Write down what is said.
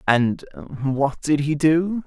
And what did he do?